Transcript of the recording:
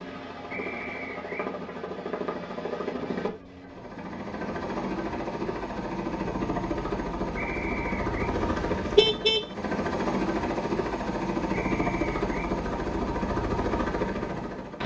(no speech)